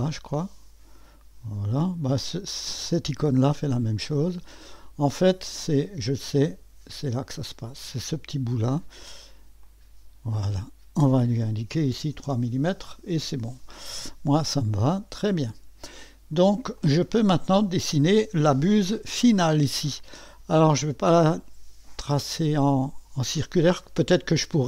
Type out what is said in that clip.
je crois. Voilà, bah, cette icône-là fait la même chose. En fait, je sais, c'est là que ça se passe. C'est ce petit bout-là. Voilà. On va lui indiquer ici 3 mm et c'est bon. Moi, ça me va très bien. Donc, je peux maintenant dessiner la buse finale ici. Alors, je ne vais pas la tracer en circulaire. Peut-être que je pourrais.